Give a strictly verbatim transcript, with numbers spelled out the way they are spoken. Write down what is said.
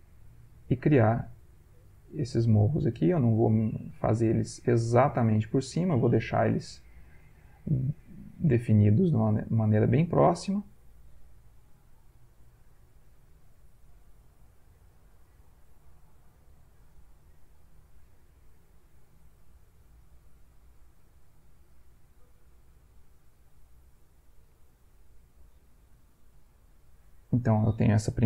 e criar esses morros aqui. Eu não vou fazer eles exatamente por cima, eu vou deixar eles definidos de uma maneira bem próxima. Então eu tenho essa